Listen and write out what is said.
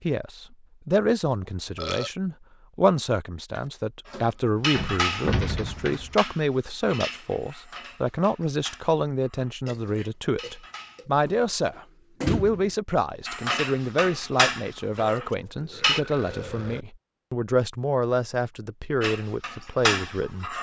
P.S. There is on consideration one circumstance that, after a reperusal of this history, struck me with so much force that I cannot resist calling the attention of the reader to it. My dear sir, you will be surprised, considering the very slight nature of our acquaintance, to get a letter from me. Were dressed more or less after the period in which the play was written.